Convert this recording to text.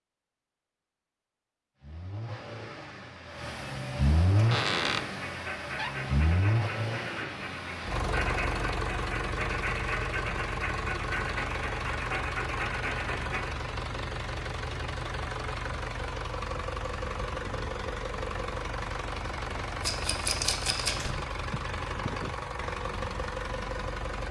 (no speech)